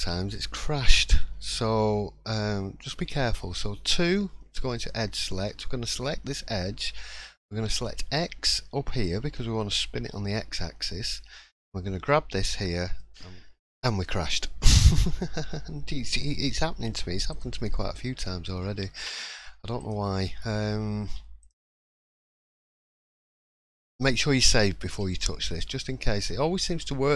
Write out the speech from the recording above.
times it's crashed. So just be careful. So 2 to go into edge select. We're going to select this edge. We're going to select X up here because we want to spin it on the X axis. We're going to grab this here, and we crashed. And it's happening to me. It's happened to me quite a few times already. I don't know why. Make sure you save before you touch this, just in case. It always seems to work